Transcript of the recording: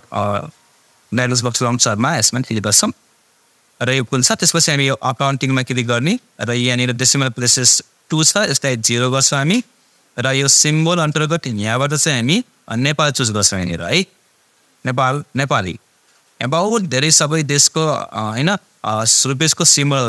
Diagnosis बक्सको अनुसारमा यसमा fill गर्छौँ र यो कुल छ। त्यसपछि हामी यो अकाउन्टिङमा क्लिक गर्ने र यहाँनिर डेसिमल प्लेसेस 2 छ, यसलाई 0 गर्छौँ हामी र यो सिम्बल अन्तर्गत यहाँबाट चाहिँ हामी नेपाल चुज गर्छौँ यहाँनिर है। नेपाली अब धेरै सबै देशको होइन रुपियाँको सिम्बल